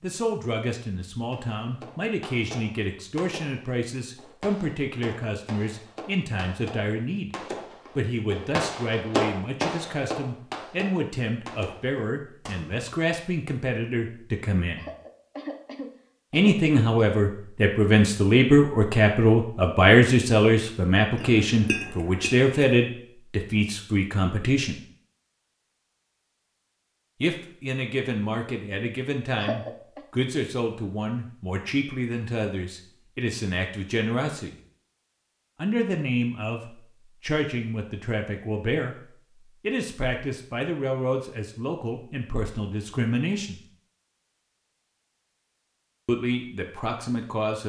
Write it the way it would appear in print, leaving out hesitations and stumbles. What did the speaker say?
The sole druggist in a small town might occasionally get extortionate prices from particular customers in times of dire need, but he would thus drive away much of his custom and would tempt a fairer and less grasping competitor to come in. Anything, however, that prevents the labor or capital of buyers or sellers from application for which they are fitted defeats free competition. If, in a given market at a given time, goods are sold to one more cheaply than to others, it is an act of generosity. Under the name of charging what the traffic will bear, it is practiced by the railroads as local and personal discrimination. The proximate cause